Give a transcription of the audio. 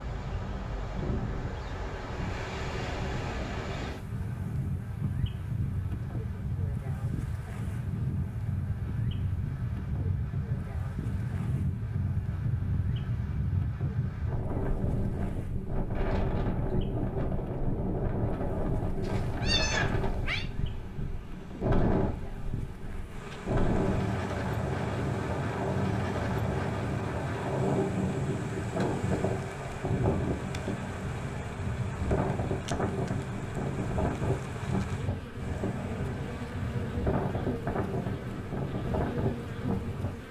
(no speech)